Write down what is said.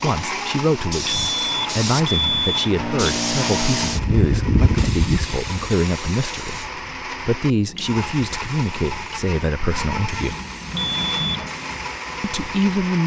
Once, she wrote to Lucian, advising him that she had heard several pieces of news likely to be useful in clearing up the mystery, but these she refused to communicate save at a personal interview. To even the